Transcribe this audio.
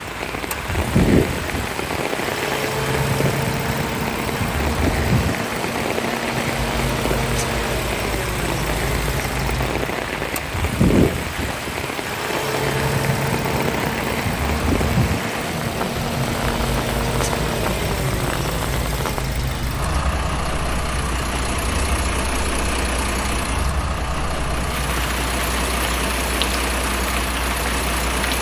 (no speech)